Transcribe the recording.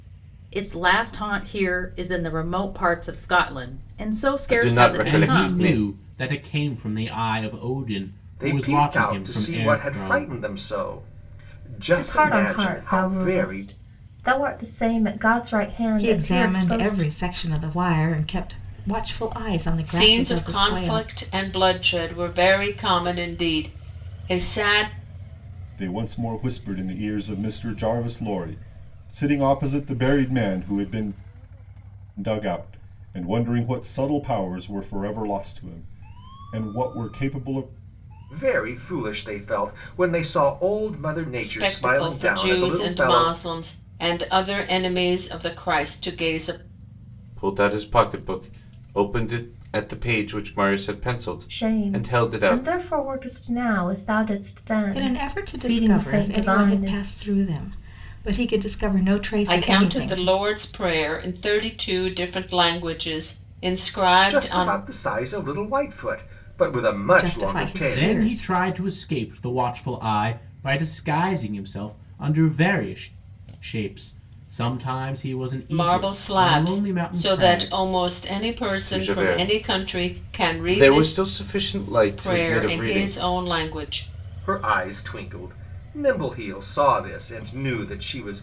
Its last haunt here is in the remote parts of Scotland, and so scarce has it become. And he knew that it came from the eye of Odin, who was watching him to see what had frightened them so. Just imagine how very... Thou art the same at God's right hand. He examined every section of the wire and kept watchful eyes on the grasses Scenes of conflict and bloodshed were very common indeed. A sad... They once more whispered in the ears of Mr. Jarvis Lorry, sitting opposite the buried man who had been dug out, and wondering what subtle powers were forever lost to him, and what were capable of... Very foolish they felt when they saw old Mother Nature smiling down at the little Jews and Muslims and other enemies of the Christ to gaze upon. Pulled out his pocketbook, opened it at the page which Marius had penciled, and held it out. And therefore workest now as thou didst then. In an effort to discover if anyone had passed through them, but he could discover no trace of anything. I counted the Lord's Prayer in 32 different languages, inscribed just on... about the size of little Whitefoot, but with a much longer tail. Then he tried to escape the watchful eye by disguising himself under various shapes. Sometimes he was an eagle, marble slabs, so that almost any person from any country can read there was still sufficient light to prayer in his own language. Her eyes twinkled. Nimbleheels saw this and knew that she was